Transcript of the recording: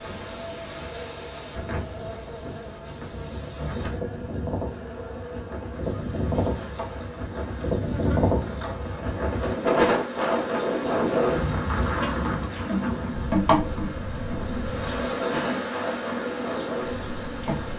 (no speech)